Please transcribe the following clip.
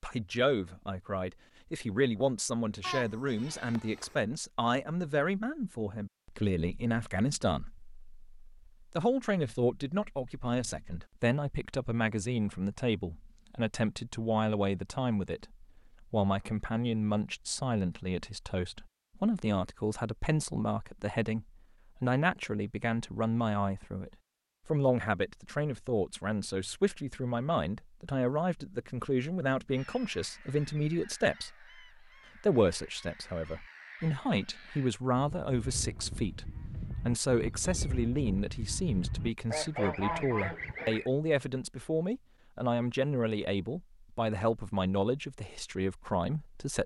"By Jove," I cried, "if he really wants someone to share the rooms and the expense, I am the very man for him." Clearly in Afghanistan. The whole train of thought did not occupy a second. Then I picked up a magazine from the table and attempted to while away the time with it, while my companion munched silently at his toast. One of the articles had a pencil mark at the heading, and I naturally began to run my eye through it. From long habit, the train of thoughts ran so swiftly through my mind that I arrived at the conclusion without being conscious of intermediate steps. There were such steps, however. In height, he was rather over 6 feet, and so excessively lean that he seemed to be considerably taller. All the evidence before me, and I am generally able, by the help of my knowledge of the history of crime, to set